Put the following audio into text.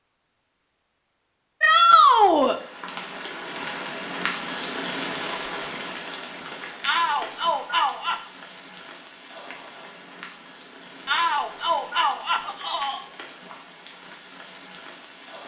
No! Ow! Ow! Ow! Ow! Ow! Ow! Ow! Ow!